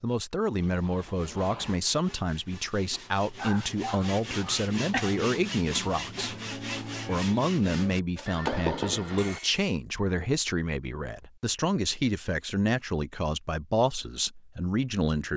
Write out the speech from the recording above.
The most thoroughly metamorphosed rocks may sometimes be traced out into unaltered sedimentary or igneous rocks, or among them may be found patches of little change where their history may be read. The strongest heat effects are naturally caused by bosses and regional intrusions.